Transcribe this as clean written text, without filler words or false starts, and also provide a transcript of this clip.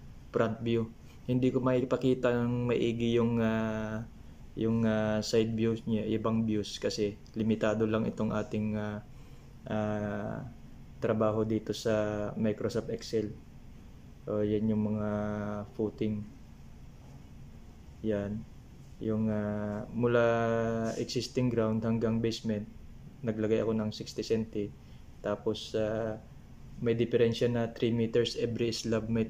front view. Hindi ko maipakita ng maigi yung side views niya, ibang views, kasi limitado lang itong ating trabaho dito sa Microsoft Excel. So yan yung mga footing. Yan yung mula existing ground hanggang basement, naglagay ako ng 60 cm. Tapos may diferensya na 3 meters every slab may